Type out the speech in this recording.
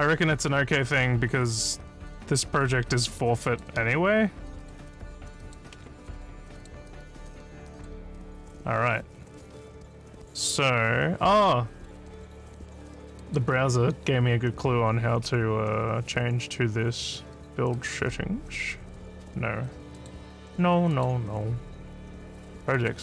I reckon it's an okay thing because this project is forfeit anyway. Alright. So... oh! The browser gave me a good clue on how to change to this build settings. No. No. Projects.